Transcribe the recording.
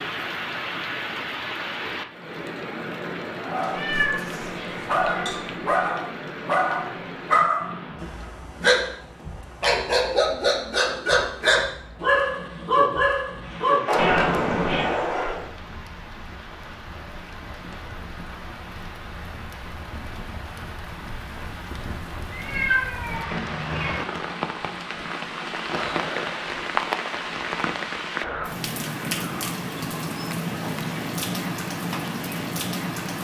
(no speech)